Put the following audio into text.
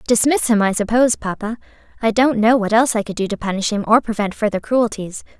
Dismiss him, I suppose, Papa. I don't know what else I could do to punish him or prevent further cruelties.